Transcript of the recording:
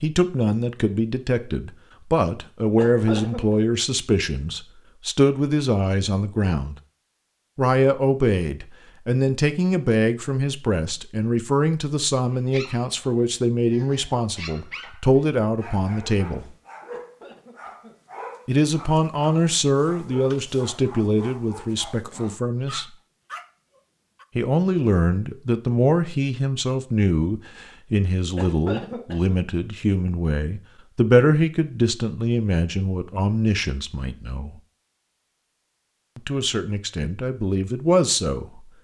He took none that could be detected, but, aware of his employer's suspicions, stood with his eyes on the ground. Raya obeyed, and then taking a bag from his breast and referring to the sum in the accounts for which they made him responsible, told it out upon the table. "It is upon honor, sir," the other still stipulated with respectful firmness. He only learned that the more he himself knew in his little, limited human way, the better he could distantly imagine what omniscience might know. To a certain extent, I believe it was so.